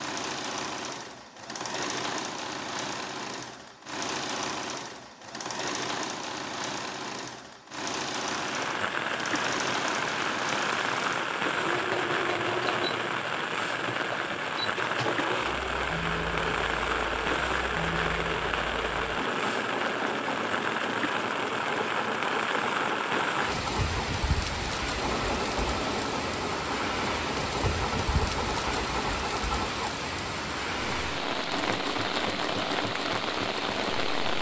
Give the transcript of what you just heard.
(no speech)